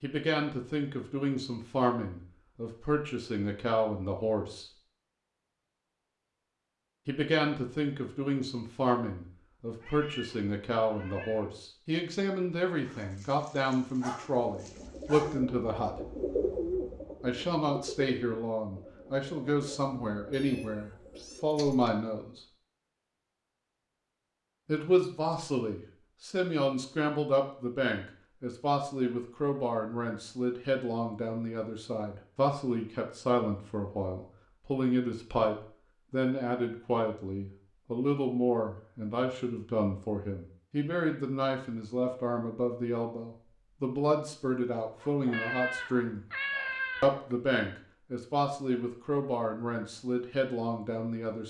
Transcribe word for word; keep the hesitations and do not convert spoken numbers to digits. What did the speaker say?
He began to think of doing some farming, of purchasing the cow and the horse. He began to think of doing some farming, of purchasing the cow and the horse. He examined everything, got down from the trolley, looked into the hut. I shall not stay here long. I shall go somewhere, anywhere. Follow my nose. It was Vasily. Semyon scrambled up the bank as Vasily with crowbar and wrench slid headlong down the other side. Vasily kept silent for a while, pulling at his pipe, then added quietly, "A little more, and I should have done for him." He buried the knife in his left arm above the elbow. The blood spurted out, flowing in a hot stream. Up the bank, as Vasily with crowbar and wrench slid headlong down the other side.